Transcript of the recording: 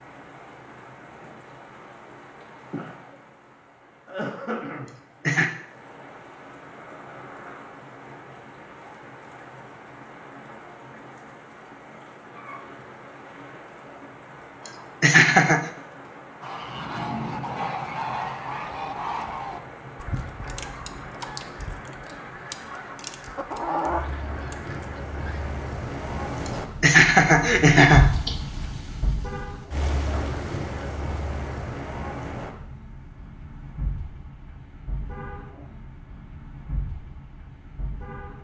(no speech)